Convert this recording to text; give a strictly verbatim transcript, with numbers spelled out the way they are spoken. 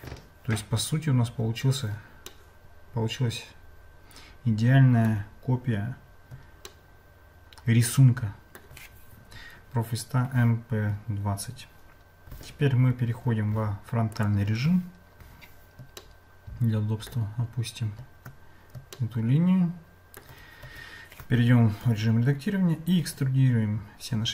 То есть, по сути, у нас получился, получилась идеальная копия рисунка Профиста эм пэ двадцать. Теперь мы переходим во фронтальный режим. Для удобства опустим эту линию. Перейдем в режим редактирования и экструдируем все наши